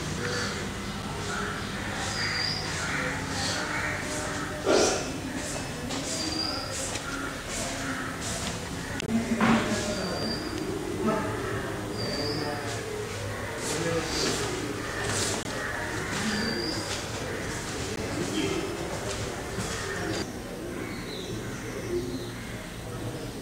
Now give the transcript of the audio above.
(no speech)